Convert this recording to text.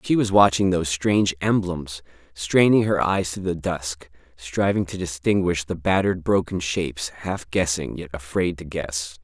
She was watching those strange emblems, straining her eyes through the dusk, striving to distinguish the battered, broken shapes, half guessing yet afraid to guess.